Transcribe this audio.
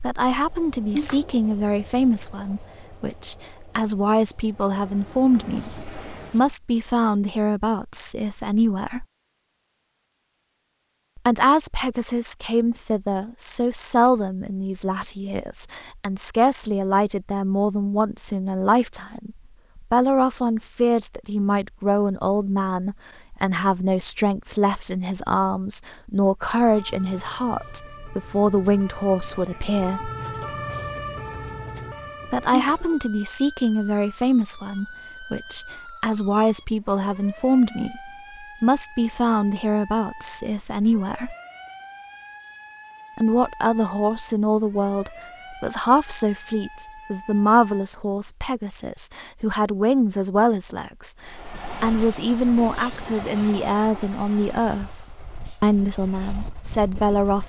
that I happen to be seeking a very famous one, which, as wise people have informed me, must be found hereabouts, if anywhere. And as Pegasus came thither so seldom in these latter years, and scarcely alighted there more than once in a lifetime, Bellerophon feared that he might grow an old man, and have no strength left in his arms, nor courage in his heart, before the winged horse would appear. But I happen to be seeking a very famous one, which, as wise people have informed me, must be found hereabouts, if anywhere. And what other horse in all the world was half so fleet as the marvellous horse Pegasus, who had wings as well as legs, and was even more active in the air than on the earth? "Kind little man," said Bellerophon,